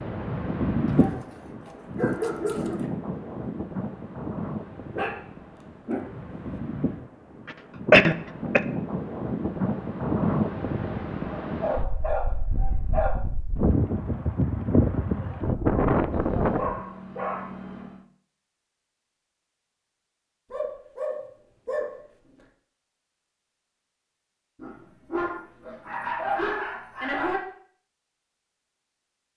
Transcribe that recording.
(no speech)